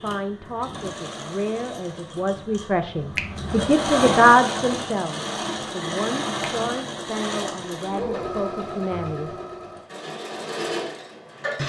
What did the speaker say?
Fine talk was as rare as it was refreshing. The gift of the gods themselves, the one star spangle on the ragged cloak of humanity.